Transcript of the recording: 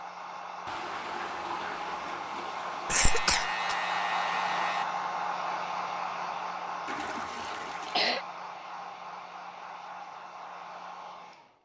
(no speech)